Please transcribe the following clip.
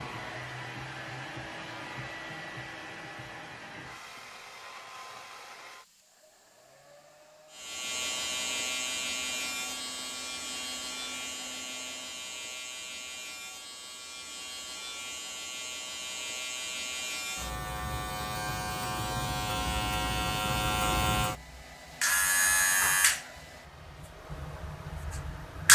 (no speech)